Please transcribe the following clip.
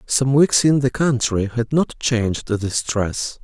Some weeks in, the country had not changed the stress.